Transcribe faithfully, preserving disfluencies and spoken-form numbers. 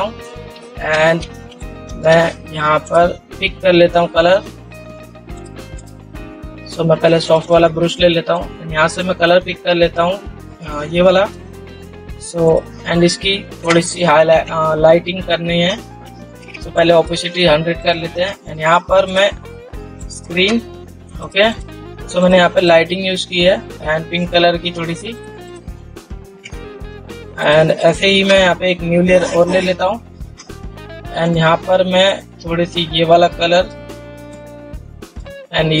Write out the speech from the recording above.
And मैं यहाँ पर पिक कर लेता हूँ कलर। सो मैं पहले सॉफ्ट वाला ब्रश ले लेता हूँ, यहाँ से मैं कलर पिक कर लेता हूँ ये वाला। सो एंड इसकी थोड़ी सी हाईलाइट लाइटिंग करनी है। सो so, पहले ऑपोसिटी हंड्रेड कर लेते हैं एंड यहाँ पर मैं स्क्रीन ओके। सो so, मैंने यहाँ पे लाइटिंग यूज की है एंड पिंक कलर की थोड़ी सी, एंड ऐसे ही मैं यहाँ पे एक न्यू लेयर और ले लेता हूँ एंड यहाँ पर मैं थोड़ी सी ये वाला कलर एंड